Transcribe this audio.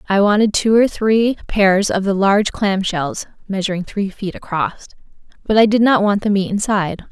I wanted 2 or 3 pairs of the large clamshells, measuring 3 feet across, but I did not want the meat inside.